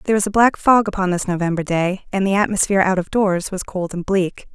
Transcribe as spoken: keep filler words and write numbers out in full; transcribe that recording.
There was a black fog upon this November day, and the atmosphere out of doors was cold and bleak.